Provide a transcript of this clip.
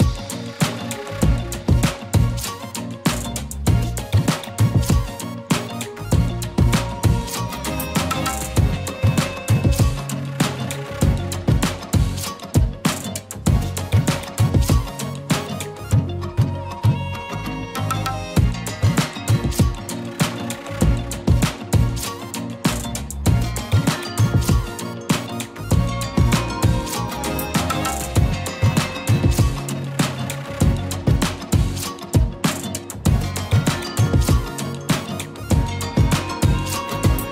(no speech)